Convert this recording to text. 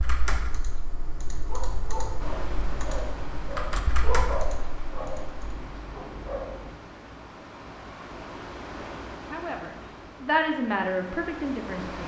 However, that is a matter of perfect indifference to me.